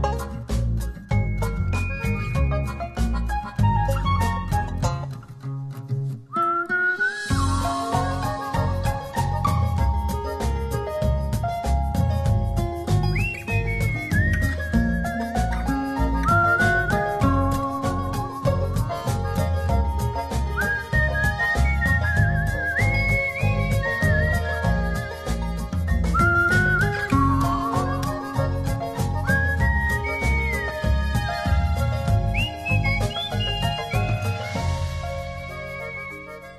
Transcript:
(no speech)